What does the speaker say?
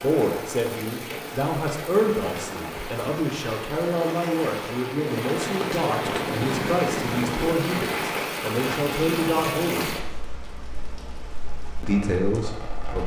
For, said he, thou hast earned thy sleep, and others shall carry on thy work to reveal the mercy of God and his Christ to these poor heathens, and they shall pray to God wholly. Details